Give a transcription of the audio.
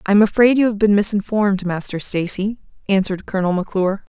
"I'm afraid you have been misinformed, Master Stacy," answered Colonel McClure.